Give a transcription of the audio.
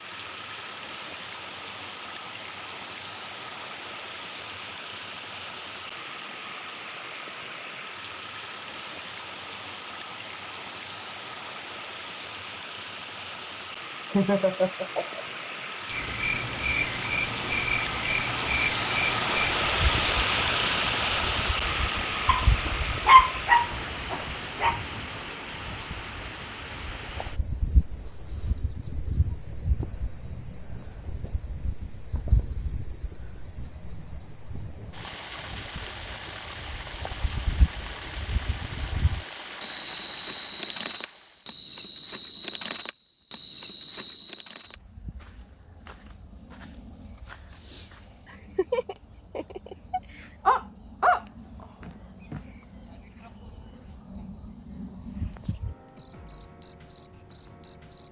(no speech)